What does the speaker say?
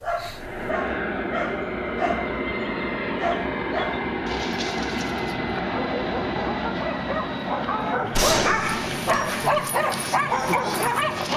(no speech)